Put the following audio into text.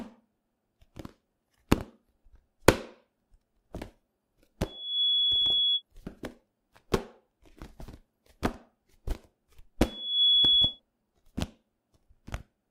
(no speech)